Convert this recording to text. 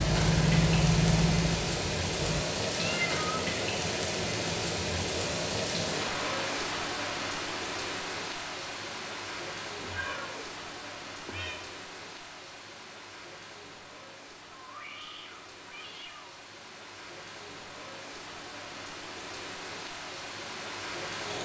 (no speech)